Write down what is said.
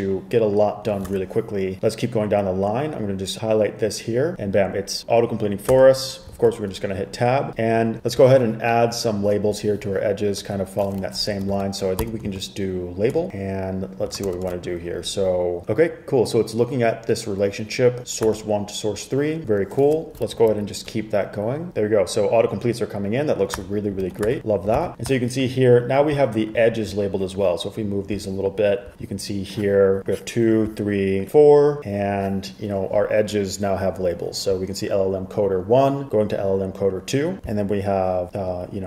to get a lot done really quickly. Let's keep going down the line. I'm going to just highlight this here and bam, it's auto-completing for us. Of course, we're just going to hit tab and let's go ahead and add some labels here to our edges, kind of following that same line. So I think we can just do label and let's see what we want to do here. So, okay, cool. So it's looking at this relationship, source 1 to source 3. Very cool. Let's go ahead and just keep that going. There we go. So auto-completes are coming in. That looks really, really great. Love that. And so you can see here, now we have the edges labeled as well. So if we move these a little bit, you can see here we have 2, 3, 4, and you know, our edges now have labels. So we can see LLM Coder 1 going to LLM Coder 2, and then we have, you know,